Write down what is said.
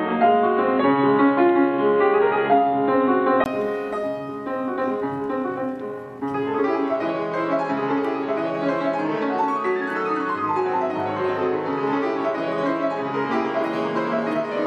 (no speech)